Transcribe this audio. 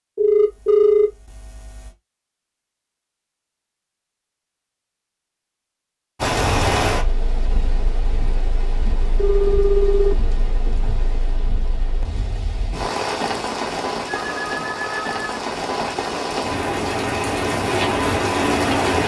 (no speech)